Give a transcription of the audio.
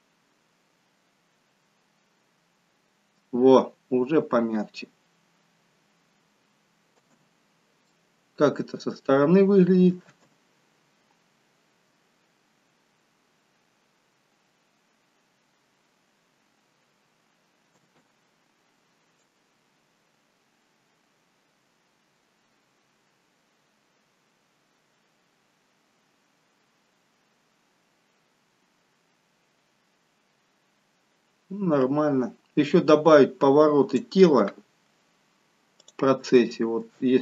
Во, уже помягче. Как это со стороны выглядит? Нормально. Еще добавить повороты тела в процессе. Вот если